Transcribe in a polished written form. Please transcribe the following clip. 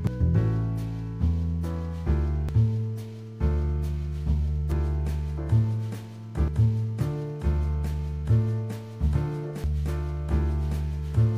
(no speech)